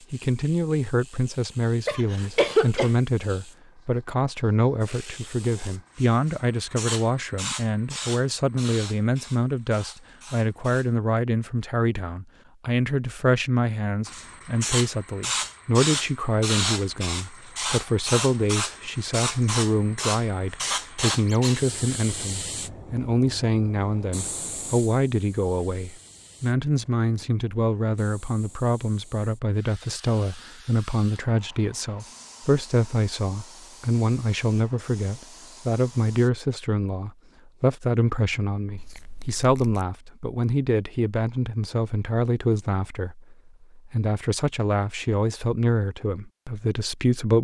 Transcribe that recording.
He continually hurt Princess Mary's feelings and tormented her, but it cost her no effort to forgive him. Beyond, I discovered a washroom, and, aware suddenly of the immense amount of dust I had acquired in the ride in from Tarrytown, I entered to freshen my hands and face utterly. Nor did she cry when he was gone, but for several days she sat in her room dry-eyed, taking no interest in anything, and only saying now and then, "Oh, why did he go away?" Manton's mind seemed to dwell rather upon the problems brought up by the death of Stella than upon the tragedy itself. First death I saw, and one I shall never forget, that of my dear sister-in-law, left that impression on me. He seldom laughed, but when he did, he abandoned himself entirely to his laughter, and after such a laugh she always felt nearer to him. Of the disputes about